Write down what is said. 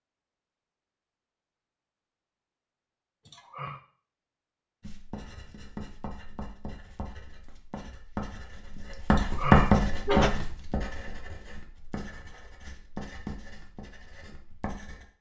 (no speech)